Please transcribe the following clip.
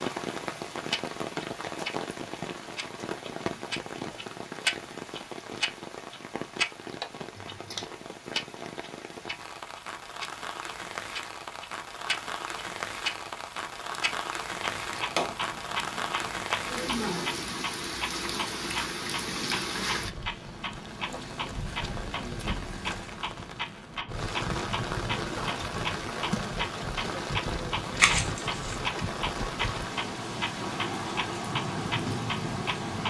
(no speech)